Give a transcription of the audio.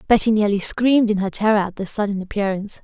Betty nearly screamed in her terror at this sudden appearance.